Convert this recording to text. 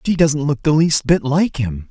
She doesn't look the least bit like him.